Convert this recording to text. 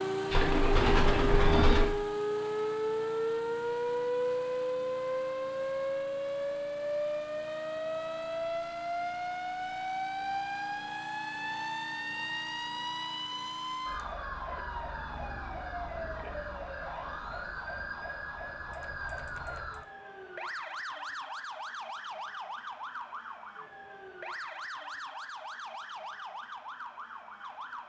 (no speech)